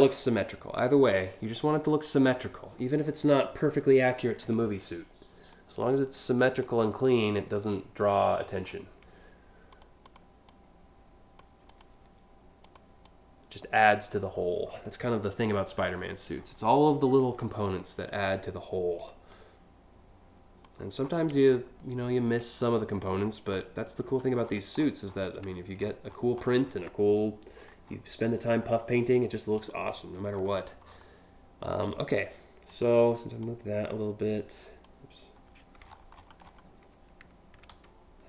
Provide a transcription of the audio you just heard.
looks symmetrical. Either way, you just want it to look symmetrical, even if it's not perfectly accurate to the movie suit. As long as it's symmetrical and clean, it doesn't draw attention. Just adds to the whole. That's kind of the thing about Spider-Man suits. It's all of the little components that add to the whole. And sometimes you miss some of the components, but that's the cool thing about these suits is that, I mean, if you get a cool print and you spend the time puff painting, it just looks awesome no matter what. Okay, so since I moved that a little bit, oops.